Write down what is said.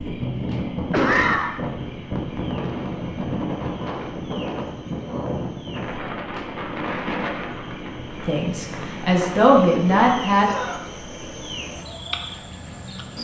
things, as though he had not had